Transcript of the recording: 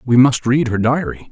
We must read her diary.